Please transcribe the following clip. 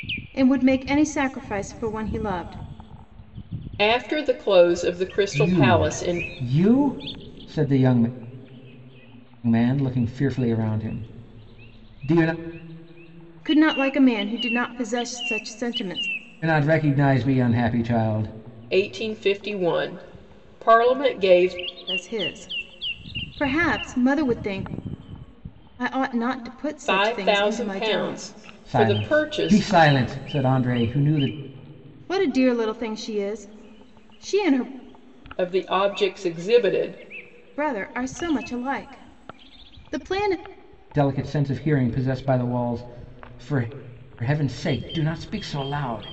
and would make any sacrifice for one he loved. After the close of the Crystal Palace in... You? Said the young man, looking fearfully around him. Do you not... Could not like a man who did not possess such sentiments. Do not recognize me, unhappy child. 1851. Parliament gave... as his. Perhaps Mother would think I ought not to put such things into my journal. For the purchase... Be silent, said Andre, who knew that... What a dear little thing she is. She and her... of the objects exhibited... brother are so much alike. The plan... Delicate sense of hearing possessed by the walls. For heaven's sake, do not speak so loud.